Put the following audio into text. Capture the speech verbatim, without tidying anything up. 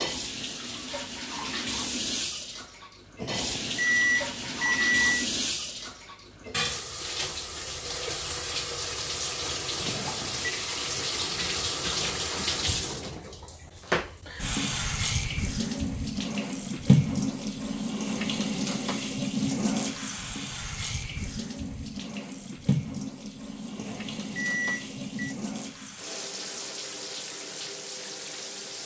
(no speech)